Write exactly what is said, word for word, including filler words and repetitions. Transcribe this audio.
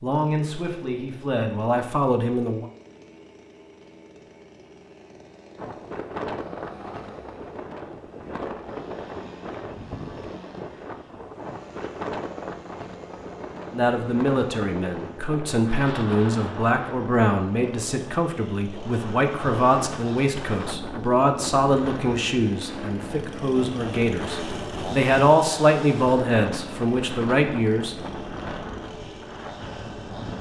Long and swiftly he fled, while I followed him in the... that of the military men, coats and pantaloons of black or brown, made to sit comfortably, with white cravats and waistcoats, broad, solid-looking shoes, and thick hose or gaiters. They had all slightly bald heads, from which the right ears